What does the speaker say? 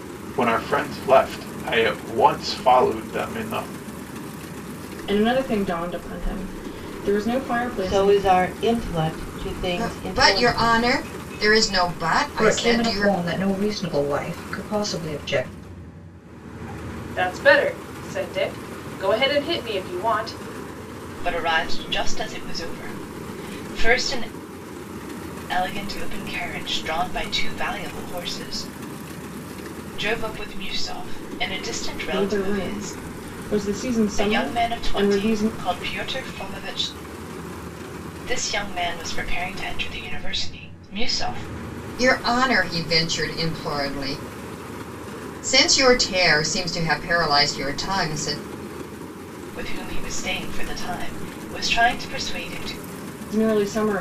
When our friends left, I at once followed them in the... And another thing dawned upon him. There was no fireplace. So is our intellect to things... But, Your Honor, there is no but. For it came in a form that no reasonable wife could possibly object. That's better, said Dick. Go ahead and hit me if you want. But arrived just as it was over. First an elegant open carriage drawn by 2 valuable horses drove up with Miusov and a distant relative of his. Was the season summer? A young man of 20 called Pyotr Fomovich. This young man was preparing to enter the university. Miusov. Your Honor, he ventured imploringly. Since your tear seems to have paralyzed your tongue, said... With whom he was staying for the time, was trying to persuade him to... It's nearly summer.